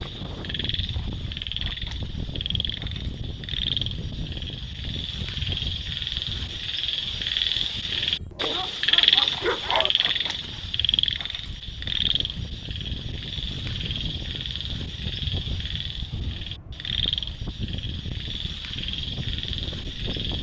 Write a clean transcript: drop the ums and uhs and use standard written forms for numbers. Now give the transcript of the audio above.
(no speech)